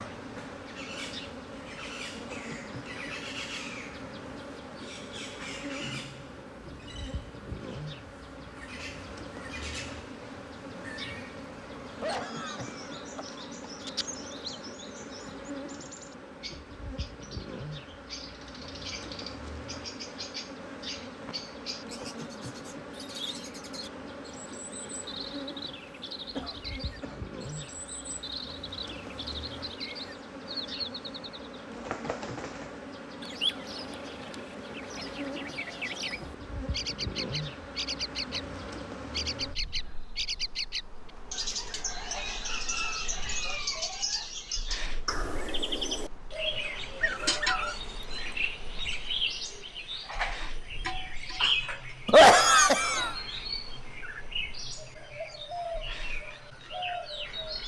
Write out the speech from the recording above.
(no speech)